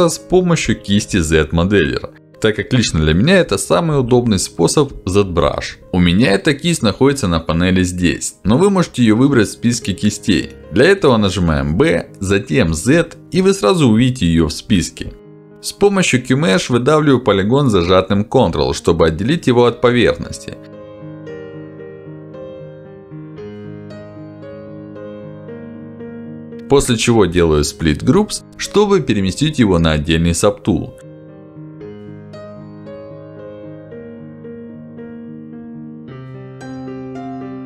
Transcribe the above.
с помощью кисти Z-моделлера, так как лично для меня это самый удобный способ ZBrush. У меня эта кисть находится на панели здесь, но вы можете ее выбрать в списке кистей. Для этого нажимаем B, затем Z, и вы сразу увидите ее в списке. С помощью QMesh выдавливаю полигон зажатым Ctrl, чтобы отделить его от поверхности. После чего делаю Split Groups, чтобы переместить его на отдельный Subtool.